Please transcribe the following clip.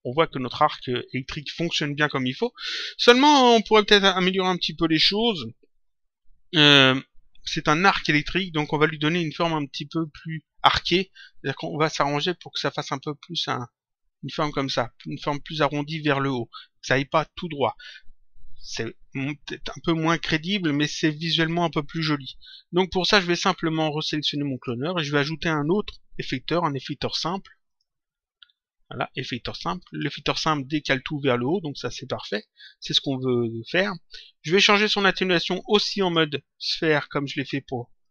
on voit que notre arc électrique fonctionne bien comme il faut. Seulement, on pourrait peut-être améliorer un petit peu les choses. C'est un arc électrique, donc on va lui donner une forme un petit peu plus arquée. C'est-à-dire qu'on va s'arranger pour que ça fasse un peu plus une forme comme ça, une forme plus arrondie vers le haut. Que ça aille pas tout droit. C'est peut-être un peu moins crédible, mais c'est visuellement un peu plus joli. Donc pour ça, je vais simplement resélectionner mon cloneur et je vais ajouter un autre effecteur, un effecteur simple. Voilà, effecteur simple. L'effecteur simple décale tout vers le haut, donc ça c'est parfait. C'est ce qu'on veut faire. Je vais changer son atténuation aussi en mode sphère, comme je l'ai fait pour